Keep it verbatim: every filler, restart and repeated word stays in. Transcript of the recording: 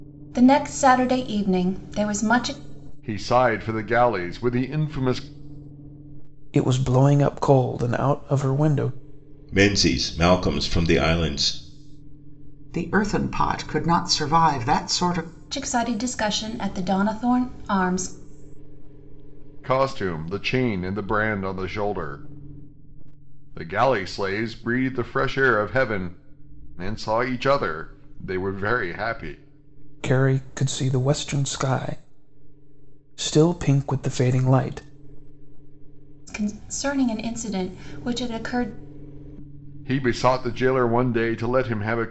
The next Saturday evening there was much... He sighed for the galleys with the infamous... It was blowing up cold, and out of her window... Menzies, Malcolms from the islands... The earthen pot could not survive that sort of... excited discussion at the Donnithorne Arms. Costume, the chain and the brand on the shoulder. The galley slaves breathed the fresh air of heaven and saw each other. They were very happy. Carrie could see the western sky, still pink with the fading light. Concerning an incident which had occurred, he besought the jailer one day to let him have a